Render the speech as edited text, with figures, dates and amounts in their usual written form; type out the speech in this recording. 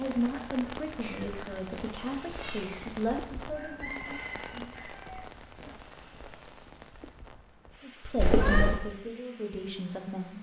has not been frequently occurred that the Catholic priest had left his place amid the considerable gradations of men.